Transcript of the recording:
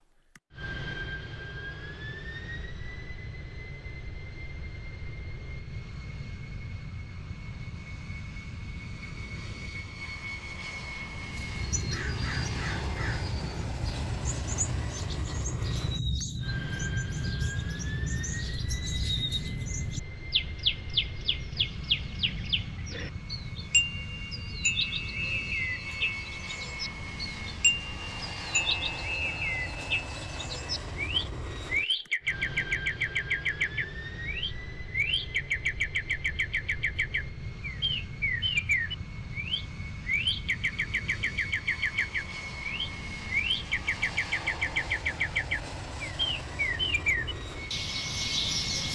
(no speech)